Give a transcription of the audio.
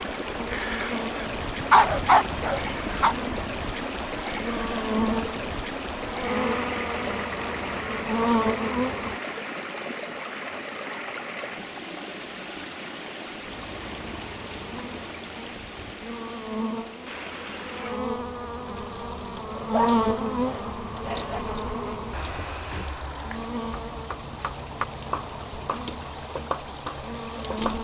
(no speech)